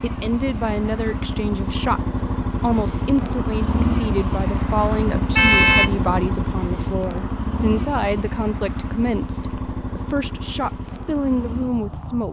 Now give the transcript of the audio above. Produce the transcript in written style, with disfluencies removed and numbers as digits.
It ended by another exchange of shots, almost instantly succeeded by the falling of 2 heavy bodies upon the floor. Inside, the conflict commenced, the first shots filling the room with smoke.